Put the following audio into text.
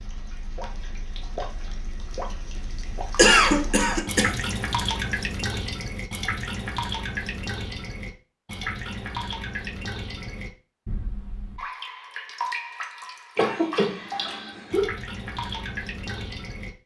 (no speech)